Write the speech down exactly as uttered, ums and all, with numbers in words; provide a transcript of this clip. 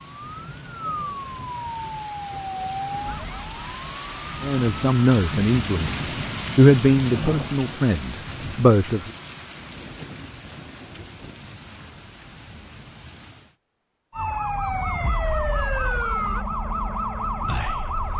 Man of some nerve and influence, who had been the personal friend both of